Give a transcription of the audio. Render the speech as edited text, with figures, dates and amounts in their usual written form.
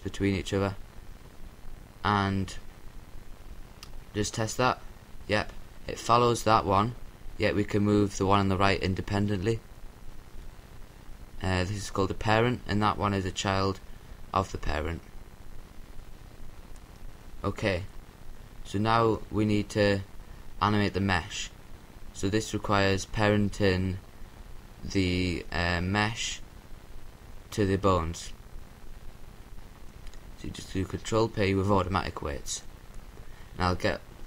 between each other, and just test that. Yep, it follows that one, yet we can move the one on the right independently. This is called a parent, and that one is a child of the parent. Okay, so now we need to animate the mesh. So this requires parenting the mesh to the bones. So you just do Control P with automatic weights, and I'll get